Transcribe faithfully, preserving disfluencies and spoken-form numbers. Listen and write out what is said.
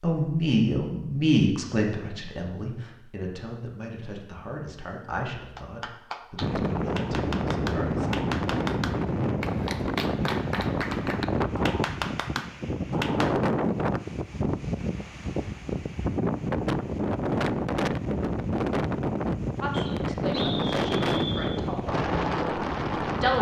"Oh, me! Oh, me!" exclaimed the wretched Emily, in a tone that might have touched the hardest heart, I should have thought, but the poor woman too was in